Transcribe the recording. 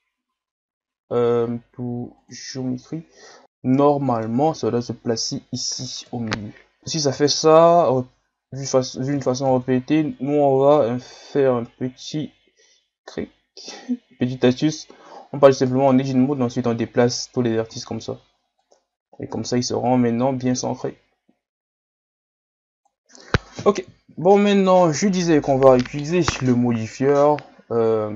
pour géométrie. Normalement, ça doit se placer ici au milieu. Si ça fait ça, d'une façon répétée, nous on va faire un petit cric, petite astuce. On passe simplement en Engine Mode, ensuite on déplace tous les vertices comme ça. Et comme ça, ils seront maintenant bien centrés. Ok, bon maintenant, je disais qu'on va utiliser le modifieur